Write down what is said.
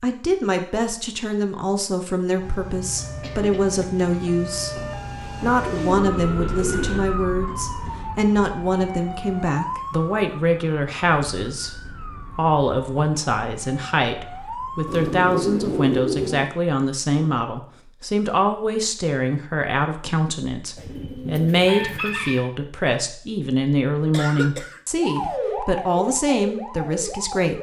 I did my best to turn them also from their purpose, but it was of no use. Not one of them would listen to my words, and not one of them came back. The white regular houses, all of one size and height, with their thousands of windows exactly on the same model, seemed always staring her out of countenance, and made her feel depressed even in the early morning. See, but all the same, the risk is great.